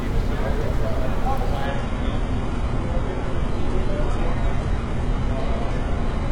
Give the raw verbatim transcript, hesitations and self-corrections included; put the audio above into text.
(no speech)